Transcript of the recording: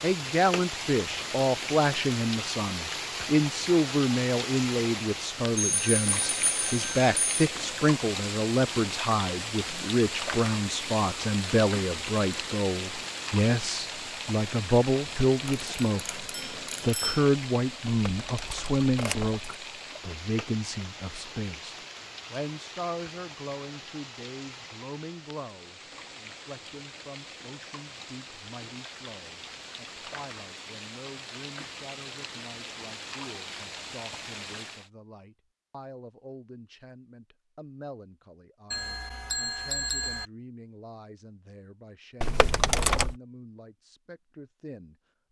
A gallant fish, all flashing in the sun, in silver mail inlaid with scarlet gems, his back thick sprinkled as a leopard's hide with rich brown spots and belly of bright gold. Yes, like a bubble filled with smoke, the curd white moon upswimming broke the vacancy of space. When stars are glowing through day's gloaming glow, reflecting from ocean's deep mighty flow, at twilight when no grim shadows of night like jewels have stalked in wake of the light, isle of old enchantment, a melancholy isle, enchanted and dreaming lies, and there by shadows in the moonlight, spectre thin,